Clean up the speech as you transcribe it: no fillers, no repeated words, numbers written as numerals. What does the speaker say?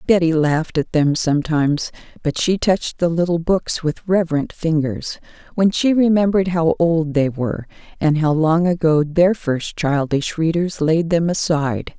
Betty laughed at them sometimes, but she touched the little books with reverent fingers. When she remembered how old they were, and how long ago their first childish readers laid them aside,